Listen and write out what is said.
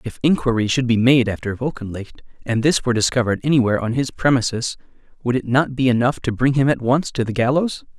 If inquiry should be made after Wolkenlicht, and this were discovered anywhere on his premises, would it not be enough to bring him at once to the gallows?